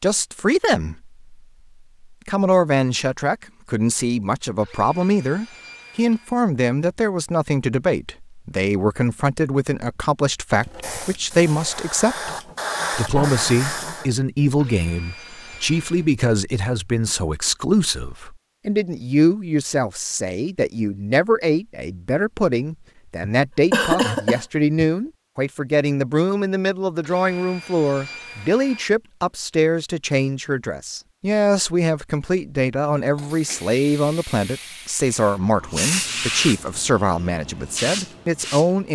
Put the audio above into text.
Just free them. Commodore Van Shatrak couldn't see much of a problem either. He informed them that there was nothing to debate. They were confronted with an accomplished fact which they must accept. Diplomacy is an evil game, chiefly because it has been so exclusive. And didn't you yourself say that you never ate a better pudding than that date puff yesterday noon? Quite forgetting the broom in the middle of the drawing room floor, Billy tripped upstairs to change her dress. Yes, we have complete data on every slave on the planet, Cesar Martwin, the chief of servile management, said. Its own